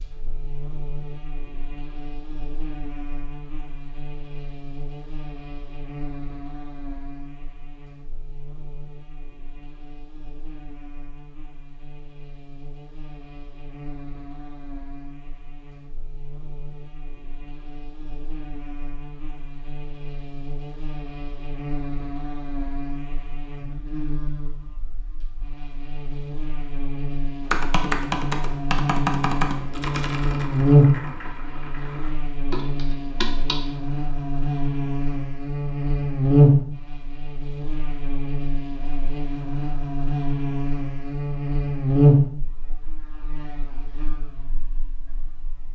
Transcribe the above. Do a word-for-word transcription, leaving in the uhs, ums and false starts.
(no speech)